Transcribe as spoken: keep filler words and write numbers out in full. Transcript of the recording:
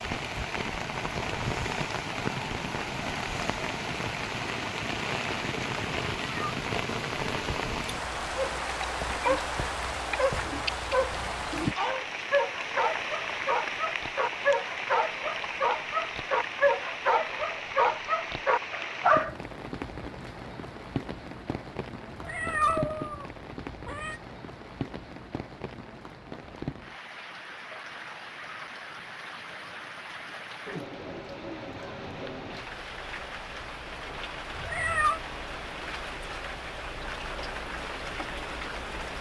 (no speech)